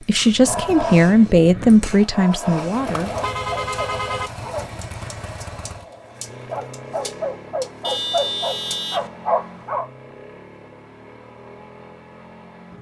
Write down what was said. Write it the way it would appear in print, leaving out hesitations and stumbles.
If she just came here and bathed them 3 times in the water...